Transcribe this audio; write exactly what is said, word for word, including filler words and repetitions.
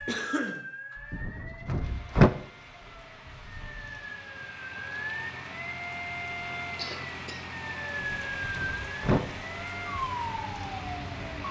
(no speech)